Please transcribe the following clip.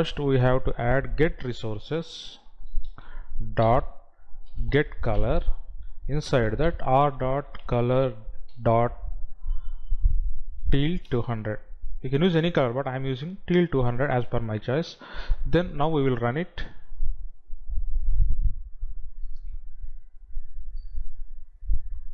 First we have to add get resources dot get color. Inside that r dot color dot teal 200. You can use any color, but I am using teal 200 as per my choice. Then now we will run it.